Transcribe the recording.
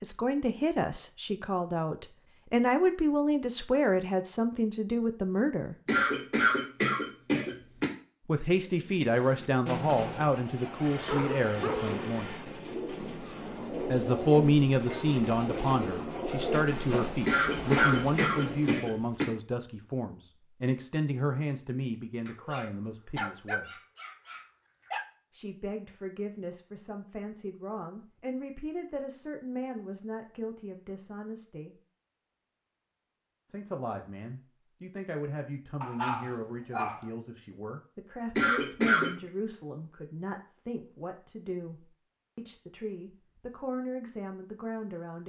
It's going to hit us, she called out, and I would be willing to swear it had something to do with the murder. With hasty feet, I rushed down the hall, out into the cool, sweet air of the planet morning. As the full meaning of the scene dawned upon her, she started to her feet, looking wonderfully beautiful amongst those dusky forms, and extending her hands to me, began to cry in the most piteous way. She begged forgiveness for some fancied wrong, and repeated that a certain man was not guilty of dishonesty. Saints alive, man. Do you think I would have you tumbling in here over each other's heels if she were? The craftiest man in Jerusalem could not think what to do. Reached the tree, the coroner examined the ground around it.